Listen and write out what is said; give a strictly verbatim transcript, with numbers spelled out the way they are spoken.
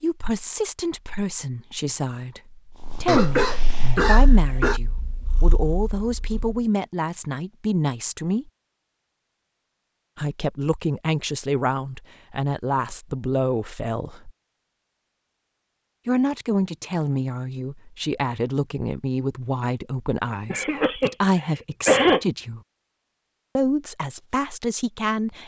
"You persistent person," she sighed. "Tell me, if I married you, would all those people we met last night be nice to me?" I kept looking anxiously round, and at last the blow fell. "You're not going to tell me, are you," she added, looking at me with wide-open eyes, "that I have accepted you?" "Clothes as fast as he can,